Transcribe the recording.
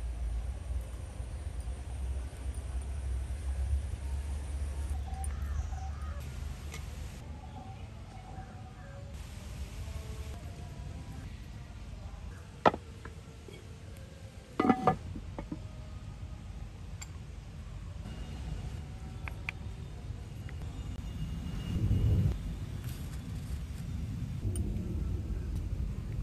(no speech)